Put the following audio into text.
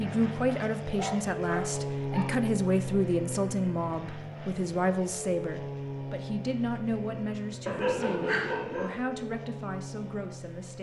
He grew quite out of patience at last, and cut his way through the insulting mob with his rival's saber. But he did not know what measures to pursue, or how to rectify so gross a mistake.